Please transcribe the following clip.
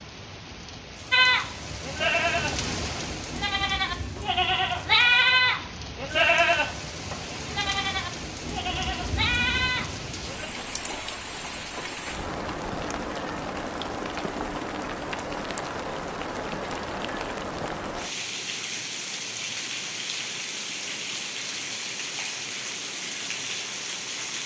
(no speech)